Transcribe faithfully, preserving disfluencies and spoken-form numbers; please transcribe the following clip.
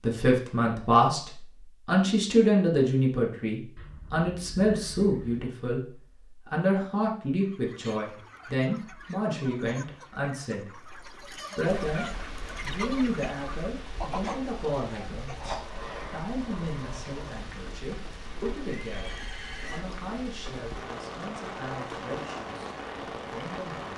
The fifth month passed, and she stood under the juniper tree, and it smelled so beautiful, and her heart leaped with joy. Then Marjorie went and said, "Brother, give me the apple, open the ball again, tie them in a silk handkerchief, put it together on the highest shelf as once a pair of red shoes, bring them